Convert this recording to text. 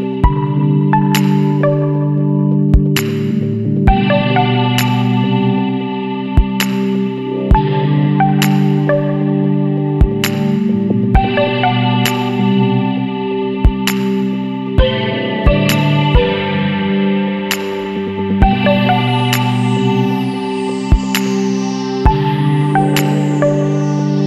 (no speech)